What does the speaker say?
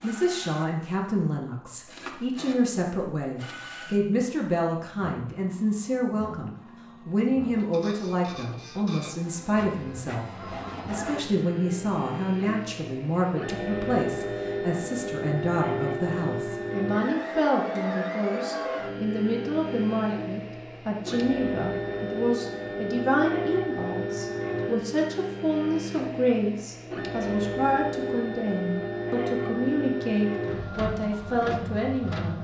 Mrs. Shaw and Captain Lennox, each in their separate way, gave Mr. Bell a kind and sincere welcome, winning him over to like them almost in spite of himself, especially when he saw how naturally Margaret took her place as sister and daughter of the house. The money fell from the horse in the middle of the market at Geneva. It was a divine impulse, with such a fullness of grace as was hard to contain or to communicate what I felt to anyone.